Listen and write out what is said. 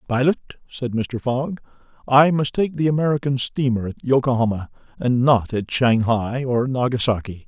"Pilot," said Mr. Fogg, "I must take the American steamer at Yokohama, and not at Shanghai or Nagasaki."